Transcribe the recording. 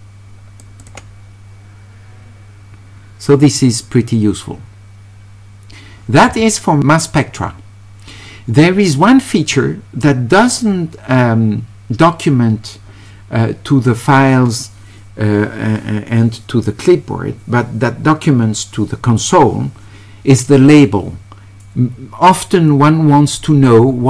So this is pretty useful. That is for mass spectra. There is one feature that doesn't document to the files and to the clipboard, but that documents to the console, is the label. Often one wants to know